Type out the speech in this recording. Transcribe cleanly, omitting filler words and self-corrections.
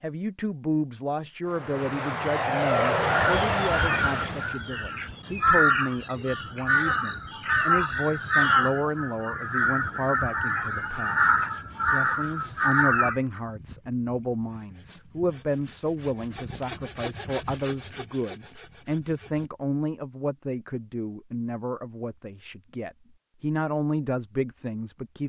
Have you two boobs lost your ability to judge men, or did you ever have such ability? He told me of it one evening, and his voice sank lower and lower as he went far back into the past. Blessings on your loving hearts and noble minds, who have been so willing to sacrifice for others' good, and to think only of what they could do and never of what they should get. He not only does big things, but keeps